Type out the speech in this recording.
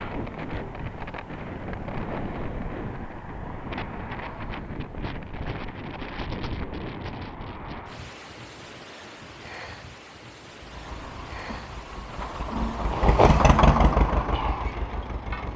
(no speech)